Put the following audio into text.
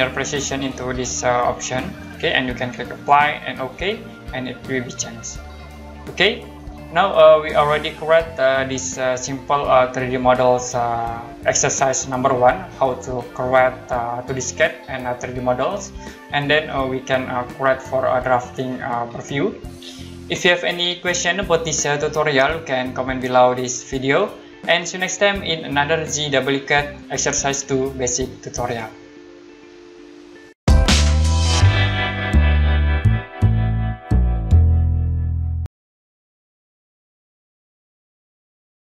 your precision into this option. Okay, and you can click apply and OK, and it will be changed. Okay, now we already create this simple 3D models exercise number 1, how to create 2D sketch and 3D models, and then we can create for drafting preview. If you have any question about this tutorial, you can comment below this video, and see you next time in another GWCAD exercise 2 basic tutorial.